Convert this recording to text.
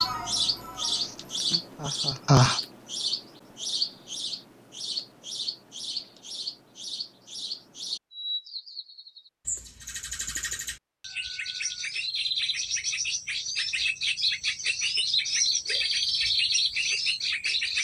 (no speech)